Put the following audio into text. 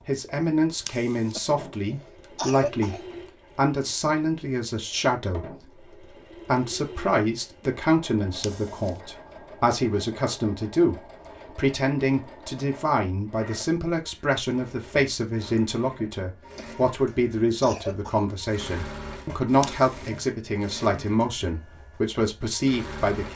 His Eminence came in softly, lightly, and as silently as a shadow, and surprised the countenance of the court, as he was accustomed to do, pretending to divine by the simple expression of the face of his interlocutor what would be the result of the conversation, could not help exhibiting a slight emotion, which was perceived by the